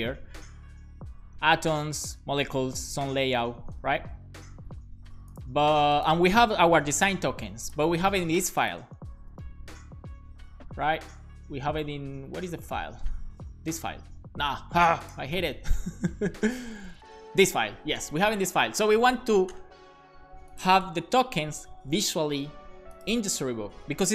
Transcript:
here. Atoms, molecules, some layout, right? And we have our design tokens, but we have it in this file, right? We have it in, what is the file? This file. Nah, I hate it. This file, yes, we have in this file. So we want to have the tokens visually in the storybook because